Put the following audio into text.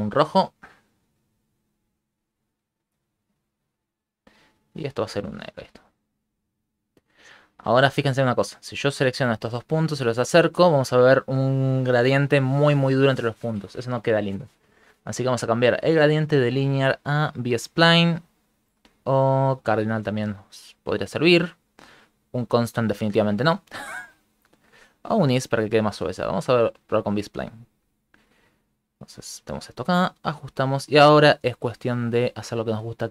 un rojo. Y esto va a ser un negro. Esto. Ahora fíjense una cosa. Si yo selecciono estos dos puntos y los acerco, vamos a ver un gradiente muy duro entre los puntos. Eso no queda lindo. Así que vamos a cambiar el gradiente de linear a B-spline. O cardinal también podría servir. Un constant definitivamente no. O un is para que quede más suave. Vamos a probar con B-spline. Entonces tenemos esto acá, ajustamos. Y ahora es cuestión de hacer lo que nos gusta,